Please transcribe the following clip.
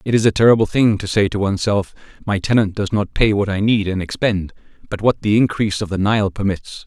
It is a terrible thing to say to oneself, my tenant does not pay what I need and expend, but what the increase of the Nile permits.